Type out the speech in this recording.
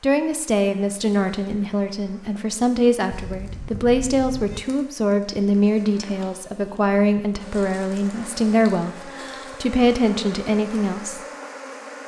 During the stay of Mr. Norton in Hillerton, and for some days afterward, the Blaisdells were too absorbed in the mere details of acquiring and temporarily investing their wealth to pay attention to anything else.